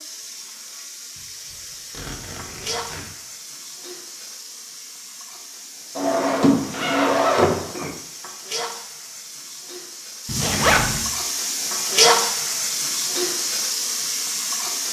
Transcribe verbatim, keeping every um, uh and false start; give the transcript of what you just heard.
(no speech)